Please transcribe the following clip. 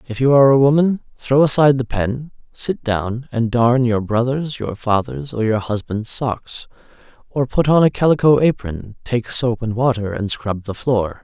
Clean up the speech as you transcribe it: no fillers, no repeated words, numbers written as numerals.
If you are a woman, throw aside the pen, sit down, and darn your brother's, your father's, or your husband's socks. Or put on a calico apron, take soap and water, and scrub the floor.